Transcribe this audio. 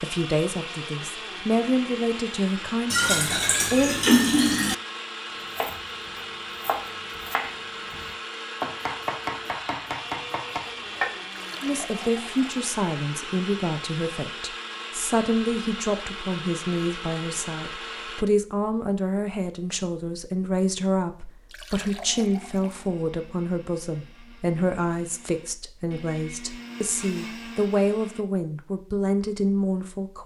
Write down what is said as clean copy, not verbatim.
A few days after this, Marion related to her kind friend of their future silence in regard to her fate. Suddenly he dropped upon his knees by her side, put his arm under her head and shoulders, and raised her up, but her chin fell forward upon her bosom, and her eyes fixed and raised. The sea, the wail of the wind, were blended in mournful